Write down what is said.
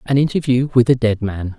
An interview with a dead man.